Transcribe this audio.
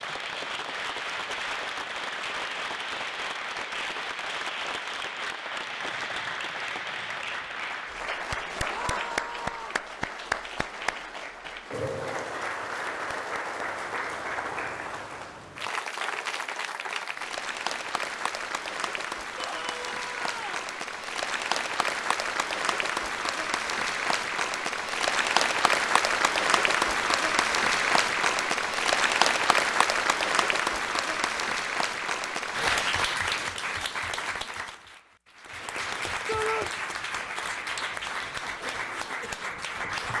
(no speech)